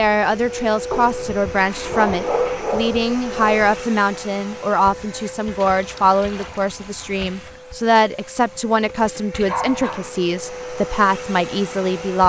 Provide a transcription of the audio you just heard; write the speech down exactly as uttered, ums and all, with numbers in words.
There, other trails crossed it or branched from it, leading higher up the mountain or off into some gorge following the course of the stream, so that, except to one accustomed to its intricacies, the path might easily be lost.